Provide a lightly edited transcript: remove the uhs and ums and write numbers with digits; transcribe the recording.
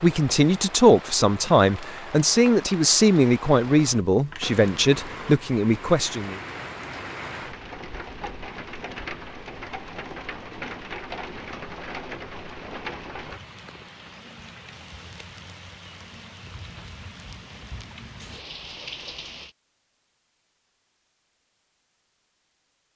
We continued to talk for some time, and seeing that he was seemingly quite reasonable, she ventured, looking at me questioningly.